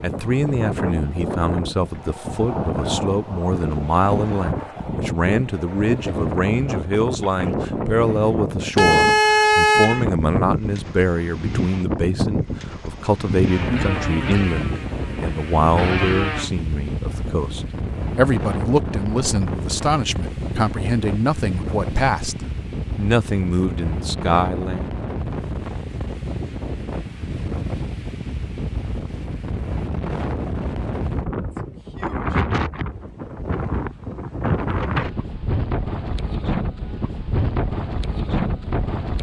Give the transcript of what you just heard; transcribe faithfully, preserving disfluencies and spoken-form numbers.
At three in the afternoon, he found himself at the foot of a slope more than a mile in length, which ran to the ridge of a range of hills lying parallel with the shore, and forming a monotonous barrier between the basin of cultivated country inland and the wilder scenery of the coast. Everybody looked and listened with astonishment, comprehending nothing of what passed. Nothing moved in the sky land.